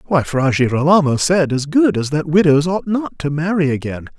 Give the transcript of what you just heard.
Why, Fra Girolamo said as good as that widows ought not to marry again.